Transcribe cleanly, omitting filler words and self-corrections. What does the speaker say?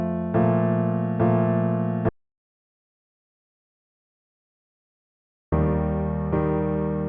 (no speech)